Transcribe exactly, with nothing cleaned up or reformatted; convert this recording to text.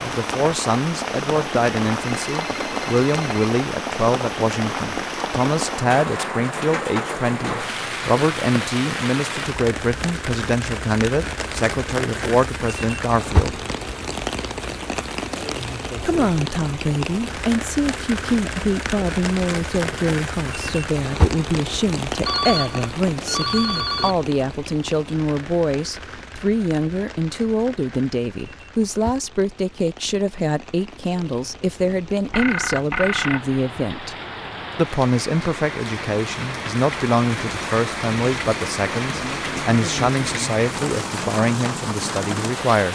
Of the four sons, Edward died in infancy, William Willie at twelve at Washington, Thomas Tad at Springfield, age twenty, Robert M T, Minister to Great Britain, presidential candidate, Secretary of War to President Garfield. Come on, Tom Brady, and see if you can't beat Bobby Moore's old gray horse so bad it would be a shame to ever race again. All the Appleton children were boys, three younger and two older than Davy, whose last birthday cake should have had eight candles if there had been any celebration of the event. Upon his imperfect education, his not belonging to the first family but the second, and his shunning society as debarring him from the study he required.